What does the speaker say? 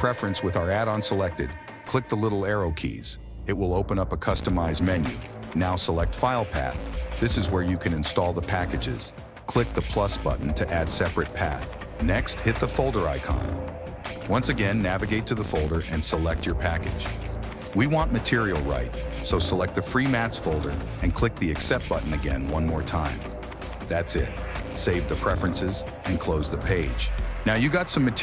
preference with our add-on selected, click the little arrow keys. It will open up a customized menu. Now select File Path. This is where you can install the packages. Click the plus button to add separate path. Next, hit the folder icon. Once again, navigate to the folder and select your package. We want material right, so select the free mats folder and click the Accept button again one more time. That's it. Save the preferences and close the page. Now you got some material